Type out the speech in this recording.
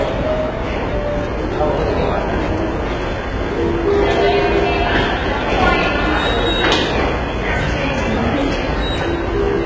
(no speech)